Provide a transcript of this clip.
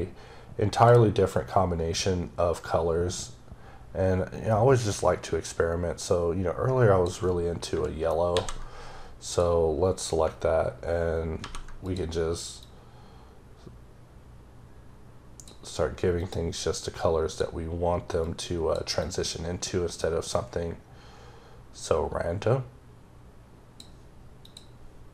entirely different combination of colors, and I always just like to experiment. So earlier I was really into a yellow, so let's select that and we can just start giving things just the colors that we want them to transition into, instead of something so random.